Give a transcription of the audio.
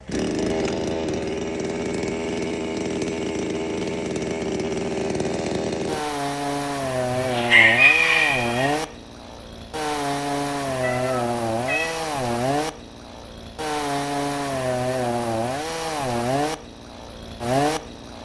(no speech)